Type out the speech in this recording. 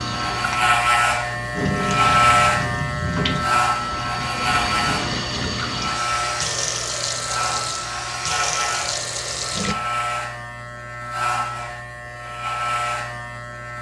(no speech)